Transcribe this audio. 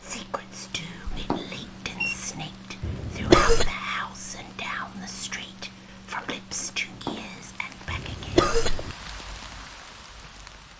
Secrets too it leaked and snaked throughout the house and down the street, from lips to ears and back again.